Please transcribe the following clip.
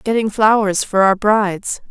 getting flowers for our brides.